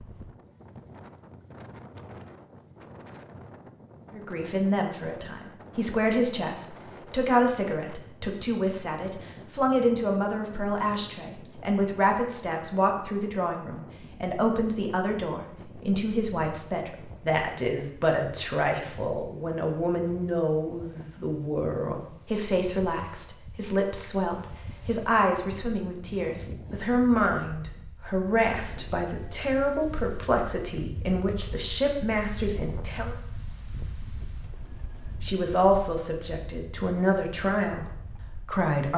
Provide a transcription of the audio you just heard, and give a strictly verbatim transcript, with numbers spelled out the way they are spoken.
Grief in them for a time. He squared his chest, took out a cigarette, took two whiffs at it, flung it into a mother-of-pearl ashtray, and with rapid steps walked through the drawing-room and opened the other door into his wife's bedroom. That is but a trifle when a woman knows the world. His face relaxed, his lips swelled, his eyes were swimming with tears. With her mind harassed by the terrible perplexity in which the shipmaster's intelligence... She was also subjected to another trial, cried